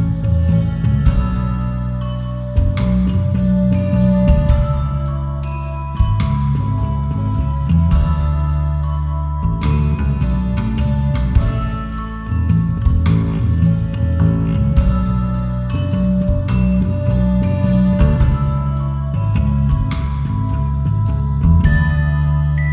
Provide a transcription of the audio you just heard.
(no speech)